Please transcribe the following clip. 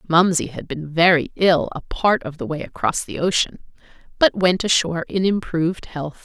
Mumsy had been very ill a part of the way across the ocean, but went ashore in improved health